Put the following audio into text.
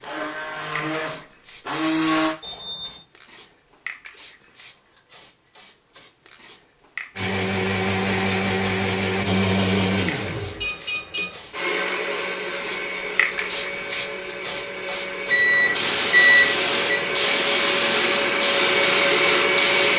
(no speech)